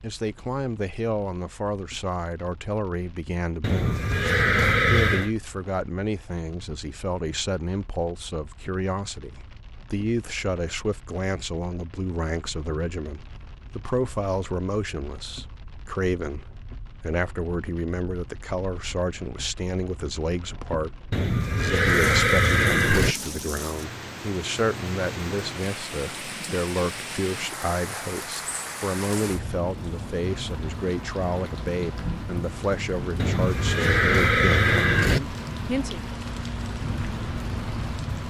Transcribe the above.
As they climbed the hill on the farther side, artillery began to boom. Here the youth forgot many things as he felt a sudden impulse of curiosity. The youth shot a swift glance along the blue ranks of the regiment. The profiles were motionless, craven, and afterward he remembered that the color sergeant was standing with his legs apart, as if he expected to be pushed to the ground. He was certain that in this vista there lurked fierce-eyed hosts. For a moment he felt in the face of his great trial like a babe, and the flesh over his heart seemed very thin. Hinting.